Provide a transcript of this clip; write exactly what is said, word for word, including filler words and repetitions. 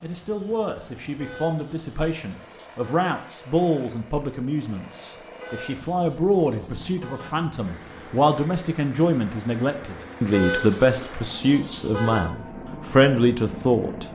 It is still worse if she be fond of dissipation, of routs, balls, and public amusements; if she fly abroad in pursuit of a phantom, while domestic enjoyment is neglected. Friendly to the best pursuits of man, friendly to thought,